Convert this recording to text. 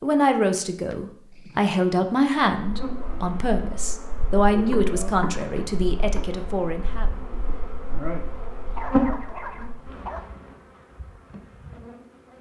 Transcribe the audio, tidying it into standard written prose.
When I rose to go, I held out my hand, on purpose, though I knew it was contrary to the etiquette of foreign habit. All right.